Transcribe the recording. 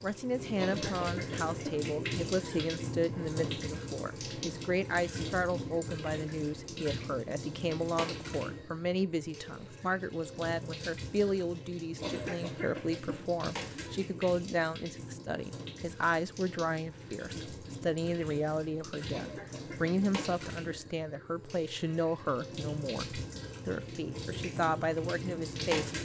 Resting his hand upon the house table, Nicholas Higgins stood in the midst of the floor, his great eyes startled open by the news he had heard as he came along the court from many busy tongues. Margaret was glad when her filial duties gently and carefully performed, she could go down into the study. His eyes were dry and fierce, studying the reality of her death, bringing himself to understand that her place should know her no more. Through her feet, for she thought by the working of his face